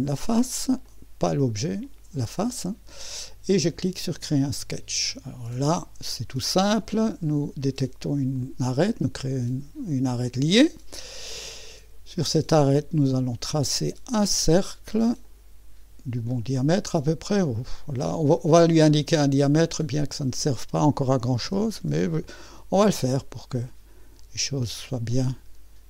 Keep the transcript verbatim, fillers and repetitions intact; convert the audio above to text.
la face, pas l'objet, la face, et je clique sur créer un sketch. Alors là, c'est tout simple, nous détectons une arête, nous créons une, une arête liée. Sur cette arête, nous allons tracer un cercle du bon diamètre à peu près. Là, on va, on va lui indiquer un diamètre, bien que ça ne serve pas encore à grand chose, mais on va le faire pour que les choses soient bien